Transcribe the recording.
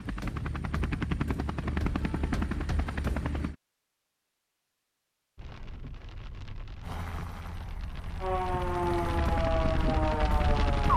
(no speech)